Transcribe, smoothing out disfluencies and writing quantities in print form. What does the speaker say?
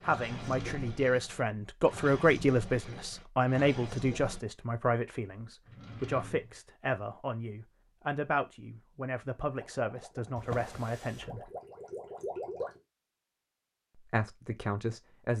Having, my truly dearest friend, got through a great deal of business, I am enabled to do justice to my private feelings, which are fixed, ever, on you, and about you, whenever the public service does not arrest my attention. Asked the Countess, as